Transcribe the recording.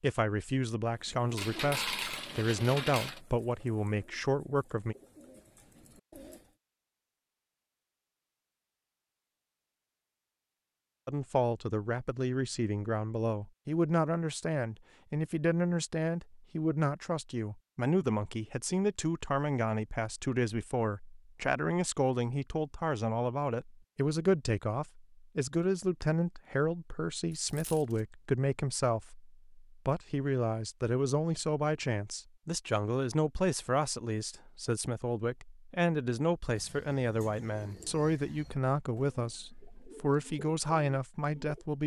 If I refuse the black scoundrel's request, there is no doubt but what he will make short work of me. Sudden fall to the rapidly receding ground below. He would not understand, and if he didn't understand, he would not trust you. Manu the monkey had seen the two Tarmangani pass 2 days before. Chattering and scolding, he told Tarzan all about it. It was a good takeoff, as good as Lieutenant Harold Percy Smith Oldwick could make himself. But he realized that it was only so by chance. "This jungle is no place for us, at least," said Smith Oldwick, "and it is no place for any other white man. Sorry that you cannot go with us, for if he goes high enough, my death will be